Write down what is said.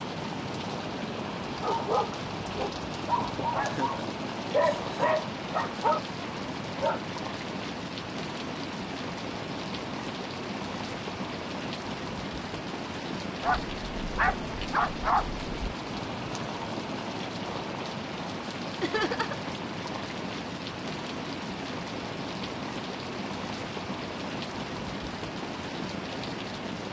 (no speech)